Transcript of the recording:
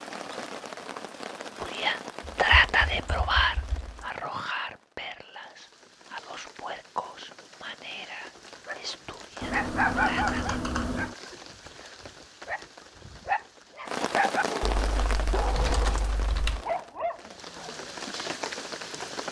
Julia trata de probar arrojar perlas a los puercos. Manera estudia, trata de...